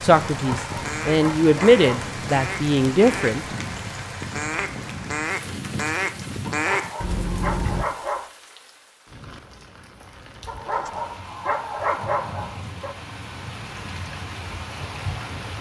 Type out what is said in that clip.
Socrates, and you admitted that being different